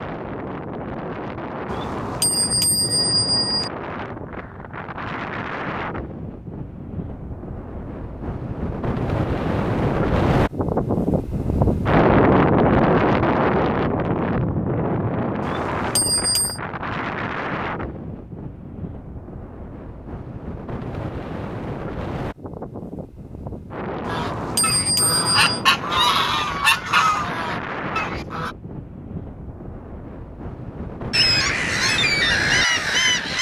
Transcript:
(no speech)